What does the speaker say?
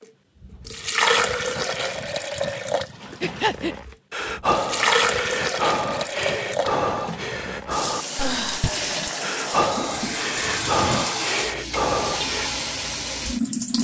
(no speech)